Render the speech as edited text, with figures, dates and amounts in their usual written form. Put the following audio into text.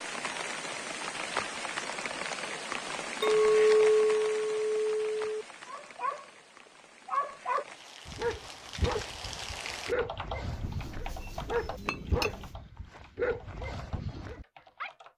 (no speech)